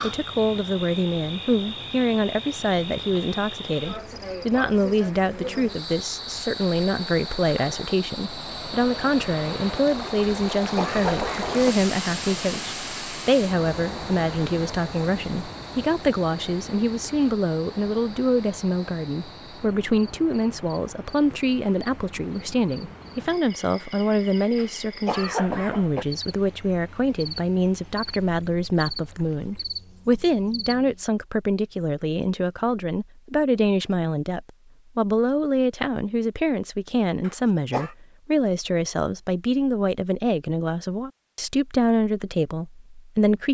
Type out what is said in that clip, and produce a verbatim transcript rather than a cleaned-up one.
They took hold of the worthy man, who, hearing on every side that he was intoxicated, did not in the least doubt the truth of this certainly not very polite assertion, but on the contrary implored the ladies and gentlemen present to procure him a hackney coach. They, however, imagined he was talking Russian. He got the galoshes, and he was soon below in a little duodecimo garden, where between two immense walls a plum tree and an apple tree were standing. He found himself on one of the many circumjacent mountain ridges with which we are acquainted by means of Doctor Madler's map of the moon. Within, down it sunk perpendicularly into a cauldron about a Danish mile in depth, while below lay a town whose appearance we can, in some measure, realize to ourselves by beating the white of an egg in a glass of water. Stoop down under the table, and then creep